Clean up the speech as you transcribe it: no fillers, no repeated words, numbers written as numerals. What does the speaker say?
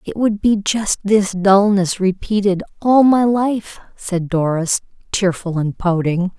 It would be just this dullness repeated all my life, said Doris, tearful and pouting.